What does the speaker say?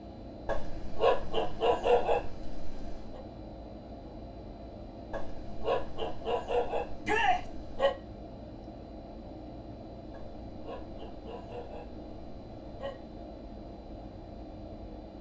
(no speech)